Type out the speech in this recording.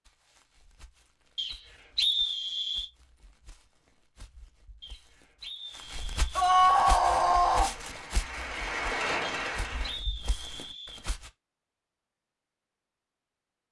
(no speech)